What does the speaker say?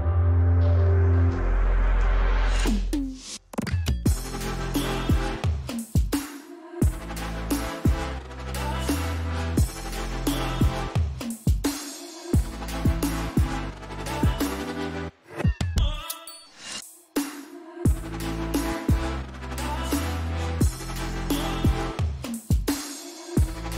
(no speech)